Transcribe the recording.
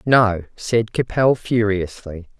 "No," said Capel furiously.